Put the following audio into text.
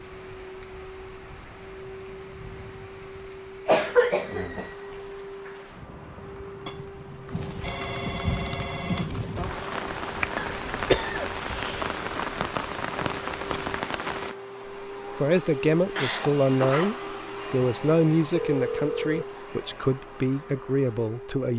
For as the gamut was still unknown, there was no music in the country which could be agreeable to a